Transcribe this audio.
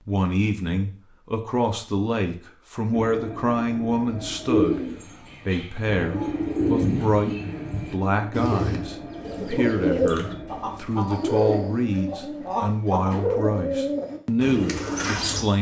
One evening, across the lake from where the crying woman stood, a pair of bright black eyes peered at her through the tall reeds and wild rice. "New!" exclaimed